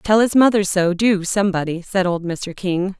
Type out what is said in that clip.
"Tell his mother so, do, somebody," said old Mr. King.